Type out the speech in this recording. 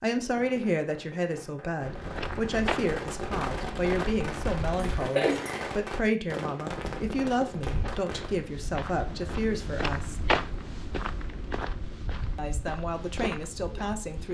I am sorry to hear that your head is so bad, which I fear is caused by your being so melancholy. But pray, dear mamma, if you love me, don't give yourself up to fears for us. Them while the train is still passing through